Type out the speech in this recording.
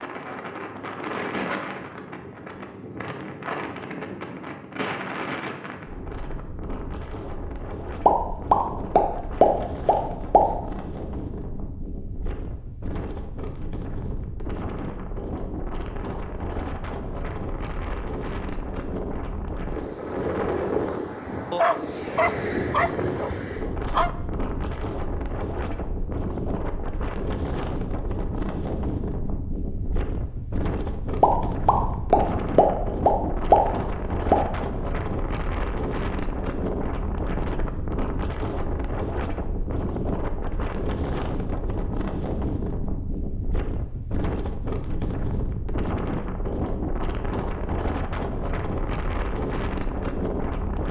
(no speech)